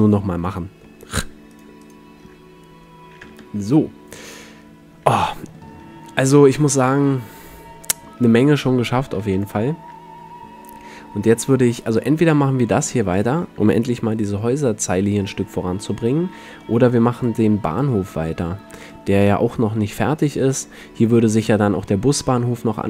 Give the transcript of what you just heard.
nur noch mal machen. So. Oh. Also ich muss sagen, eine Menge schon geschafft auf jeden Fall. Und jetzt würde ich, also entweder machen wir das hier weiter, um endlich mal diese Häuserzeile hier ein Stück voranzubringen, oder wir machen den Bahnhof weiter, der ja auch noch nicht fertig ist. Hier würde sich ja dann auch der Busbahnhof noch